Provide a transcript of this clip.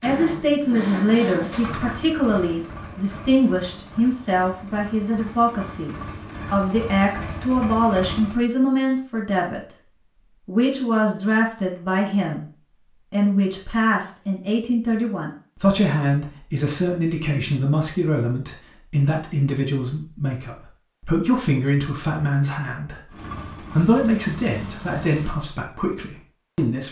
As a state legislator, he particularly distinguished himself by his advocacy of the act to abolish imprisonment for debt, which was drafted by him, and which passed in 1831. Such a hand is a certain indication of the muscular element in that individual's makeup. Poke your finger into a fat man's hand, and though it makes a dent, that dent puffs back quickly. In this